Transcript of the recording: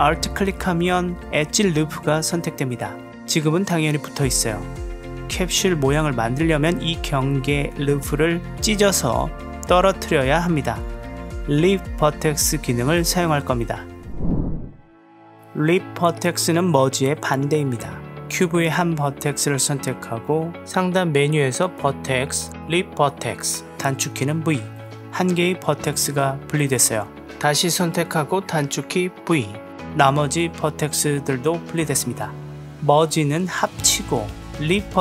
Alt 클릭하면 엣지 루프가 선택됩니다. 지금은 당연히 붙어 있어요. 캡슐 모양을 만들려면 이 경계 루프를 찢어서 떨어뜨려야 합니다. 립 버텍스 기능을 사용할 겁니다. 립 버텍스는 머지의 반대입니다. 큐브의 한 버텍스를 선택하고 상단 메뉴에서 버텍스, 립 버텍스, 단축키는 V. 한 개의 버텍스가 분리됐어요. 다시 선택하고 단축키 V. 나머지 버텍스들도 분리됐습니다. 머지는 합치고 립